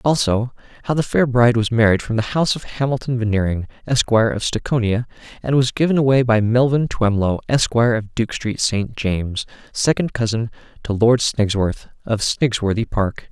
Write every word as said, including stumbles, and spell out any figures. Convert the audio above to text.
Also, how the fair bride was married from the house of Hamilton Veneering, Esquire of Staconia, and was given away by Melvin Twemlow, Esquire of Duke Street, Saint James, second cousin to Lord Snigsworth of Snigsworthy Park.